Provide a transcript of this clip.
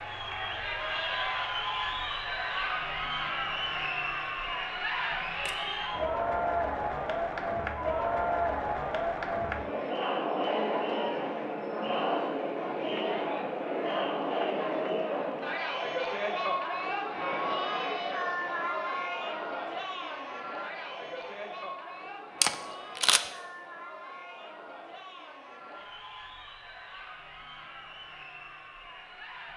(no speech)